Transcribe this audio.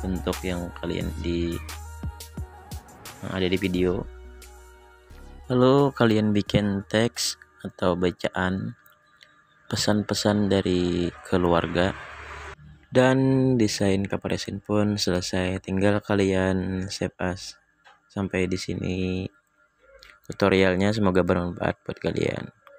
bentuk yang kalian ada di video. Lalu kalian bikin teks atau bacaan pesan-pesan dari keluarga, dan desain cover design pun selesai. Tinggal kalian save as. Sampai di sini tutorialnya, semoga bermanfaat buat kalian.